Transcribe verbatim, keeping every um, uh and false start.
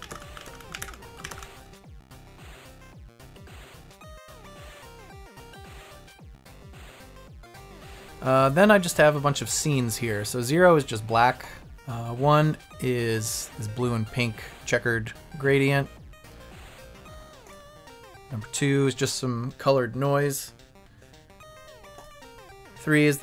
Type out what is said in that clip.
Uh, then I just have a bunch of scenes here. So zero is just black. Uh, one is this blue and pink checkered gradient. Number two is just some colored noise. Three is